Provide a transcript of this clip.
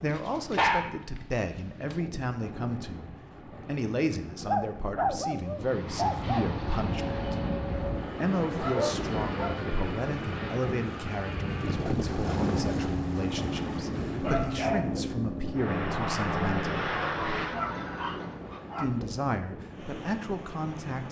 They are also expected to beg in every town they come to, any laziness on their part receiving very severe punishment. M.O. feels strongly the poetic and elevated character of these principal homosexual relationships, but he shrinks from appearing too sentimental. In Desire, that actual contact